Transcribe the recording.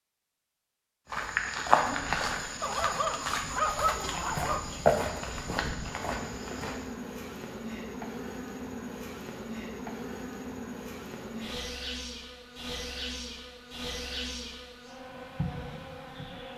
(no speech)